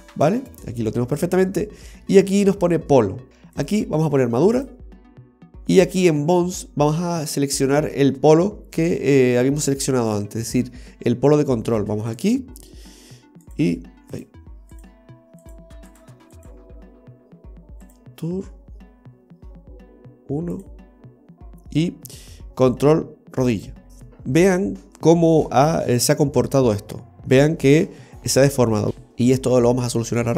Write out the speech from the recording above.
¿vale? Aquí lo tenemos perfectamente. Y aquí nos pone polo. Aquí vamos a poner armadura. Y aquí en Bones vamos a seleccionar el polo que habíamos seleccionado antes, es decir, el polo de control. Vamos aquí y ahí. Tour 1 y control rodilla. Vean cómo se ha comportado esto. Vean que se ha deformado y esto lo vamos a solucionar ahora.